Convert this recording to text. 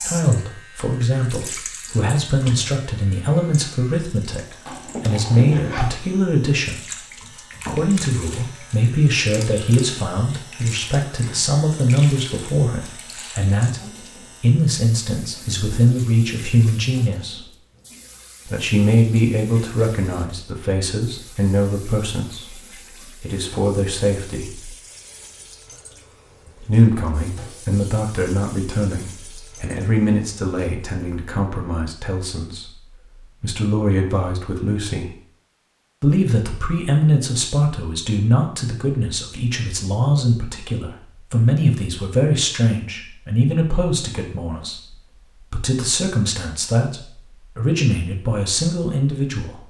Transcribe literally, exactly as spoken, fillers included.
child, for example, who has been instructed in the elements of arithmetic and has made a particular addition, according to rule, may be assured that he is found with respect to the sum of the numbers before him, and that, in this instance, is within the reach of human genius. That she may be able to recognize the faces and know the persons. It is for their safety. Noon coming, and the doctor not returning, and every minute's delay tending to compromise Tellson's. Mister Lorry advised with Lucy. Believe that the preeminence of Sparta was due not to the goodness of each of its laws in particular, for many of these were very strange, and even opposed to good morals, but to the circumstance that, originated by a single individual,